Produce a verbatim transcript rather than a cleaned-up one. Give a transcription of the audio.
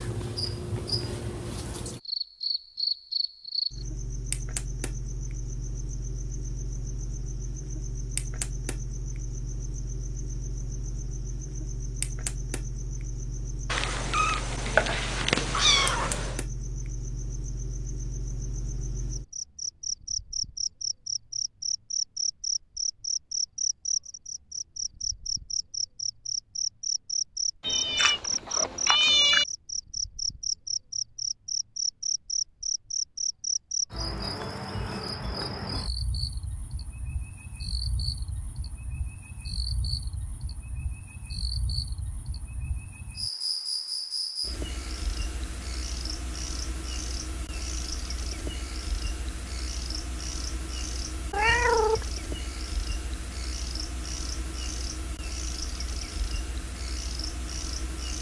(no speech)